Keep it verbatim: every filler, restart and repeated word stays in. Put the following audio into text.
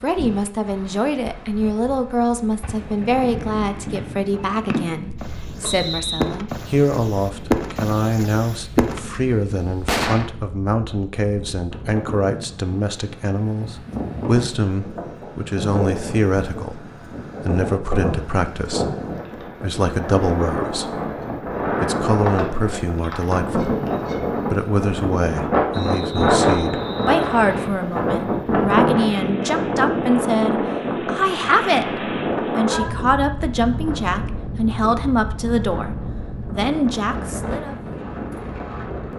Freddy must have enjoyed it, and your little girls must have been very glad to get Freddy back again, said Marcella. Here aloft, can I now speak freer than in front of mountain caves and anchorites' domestic animals? Wisdom, which is only theoretical and never put into practice, is like a double rose. Its color and perfume are delightful, but it withers away and leaves no seed. Bite hard for a moment. Raggedy Ann jumped up and said, I have it! And she caught up the jumping Jack and held him up to the door. Then Jack slid up